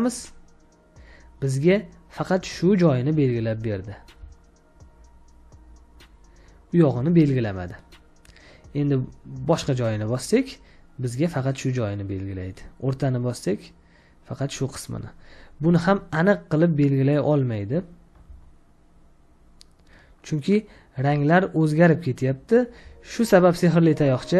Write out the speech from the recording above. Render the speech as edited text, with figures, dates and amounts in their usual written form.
bizga faqat shu joyini belgilab berdi. U yog'ini belgilamadi. Endi boshqa joyini bossak, bizga faqat shu joyini belgilaydi. O'rtani bossak, faqat shu qismini. Buni ham aniq qilib belgilay olmaydi. Chunki ranglar o'zgarib ketyapti. Shu sabab sehrli tayoqcha